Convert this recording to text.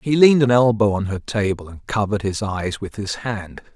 He leaned an elbow on her table and covered his eyes with his hand,